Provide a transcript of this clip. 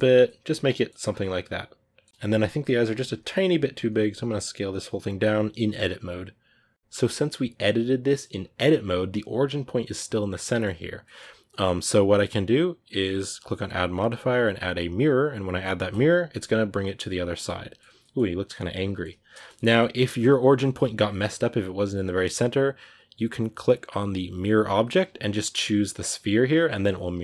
bit, just make it something like that. And then I think the eyes are just a tiny bit too big, so I'm going to scale this whole thing down in edit mode. So since we edited this in edit mode, the origin point is still in the center here. So what I can do is click on add modifier and add a mirror. And when I add that mirror, it's going to bring it to the other side. Ooh, he looks kind of angry. Now, if your origin point got messed up, if it wasn't in the very center, you can click on the mirror object and just choose the sphere here, and then it will mirror.